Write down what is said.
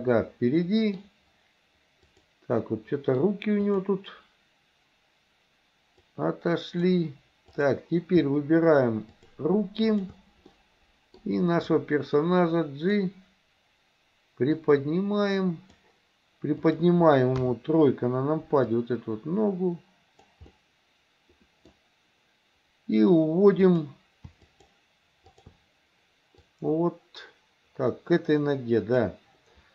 Нога впереди. Так, вот что-то руки у него тут отошли. Так, теперь выбираем руки. И нашего персонажа G приподнимаем. Приподнимаем ему тройка на нампаде вот эту вот ногу. И уводим вот так к этой ноге, да.